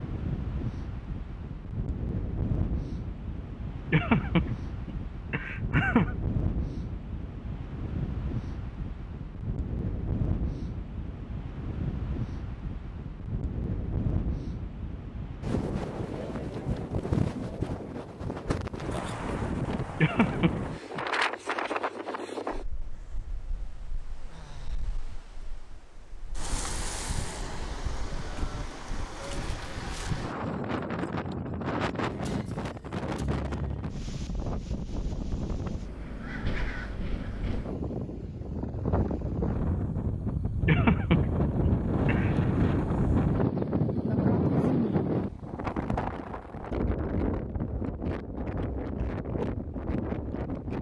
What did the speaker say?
(no speech)